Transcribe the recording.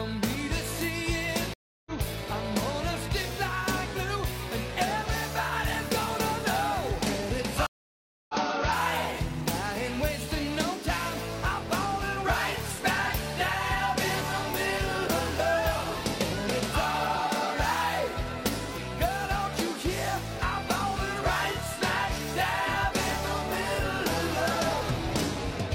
(no speech)